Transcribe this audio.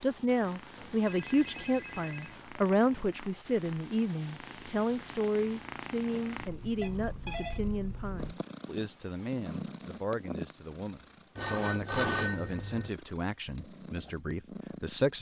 Just now we have a huge campfire around which we sit in the evening, telling stories, singing, and eating nuts of the pinyon pine. Is to the man, the bargain is to the woman. So on the question of incentive to action, Mr. Brief, the sex